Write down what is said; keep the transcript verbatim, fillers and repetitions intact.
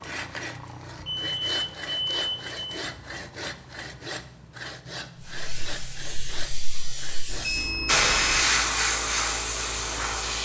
(no speech)